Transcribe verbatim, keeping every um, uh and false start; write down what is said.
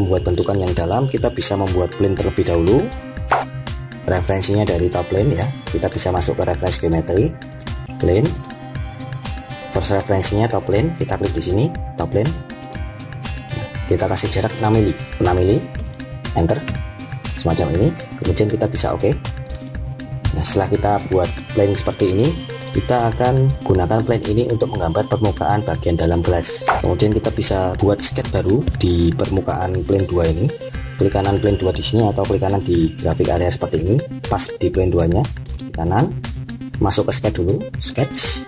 Membuat bentukan yang dalam, kita bisa membuat plane terlebih dahulu. Referensinya dari top plane ya, kita bisa masuk ke reference geometry, plane. First referensinya top plane, kita klik di sini, top plane. Kita kasih jarak enam mili, enam mili, enter, semacam ini. Kemudian kita bisa oke. Nah, setelah kita buat plane seperti ini, kita akan gunakan plane ini untuk menggambar permukaan bagian dalam gelas. Kemudian kita bisa buat sketch baru di permukaan plane dua ini. Klik kanan plane dua di sini atau klik kanan di grafik area seperti ini, pas di plane dua nya, kanan, masuk ke sketch dulu, sketch.